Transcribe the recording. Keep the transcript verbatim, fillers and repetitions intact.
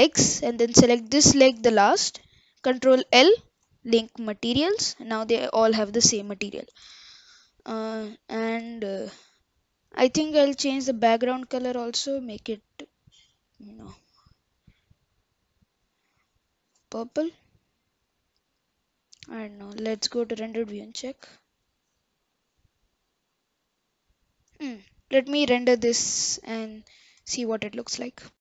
X and then select this leg the last. Control L, link materials. Now they all have the same material. Uh, and uh, I think I'll change the background color also, make it, you know, purple. I don't know, let's go to rendered view and check. Hmm. Let me render this and see what it looks like.